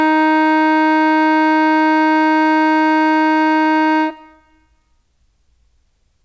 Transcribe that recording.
(no speech)